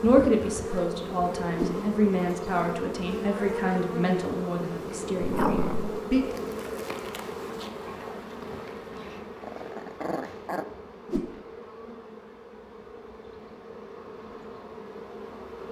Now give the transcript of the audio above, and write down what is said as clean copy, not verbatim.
Nor could it be supposed at all times in every man's power to attain every kind of mental more than exterior freedom.